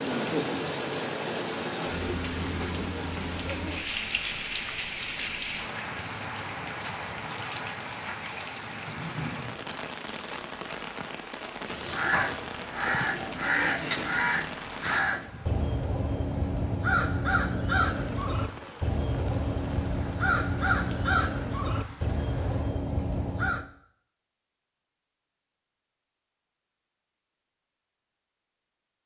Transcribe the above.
(no speech)